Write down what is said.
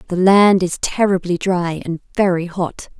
The land is terribly dry and very hot.